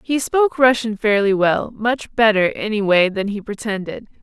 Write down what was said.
He spoke Russian fairly well, much better anyway than he pretended.